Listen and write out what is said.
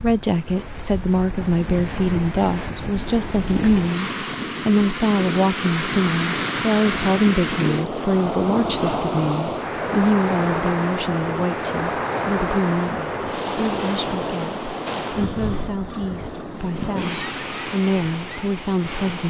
Red Jacket said the mark of my bare feet in the dust was just like an Indian's, and my style of walking was similar. They always called him Big Hand, for he was a large-fisted man, and he regarded their notion of a white chief, or the Blue Mountains, or Ashby's Gap, and so southeast by south, from there till we found the president.